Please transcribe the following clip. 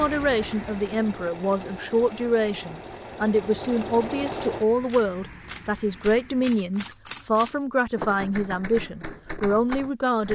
moderation of the emperor was of short duration, and it was soon obvious to all the world that his great dominions, far from gratifying his ambition, were only regarded